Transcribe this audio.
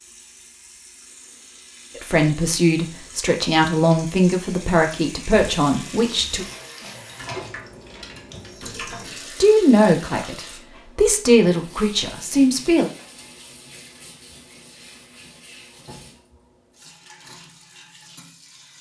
Friend pursued, stretching out a long finger for the parakeet to perch on, which took... Do you know, Claggett, this dear little creature seems fearless.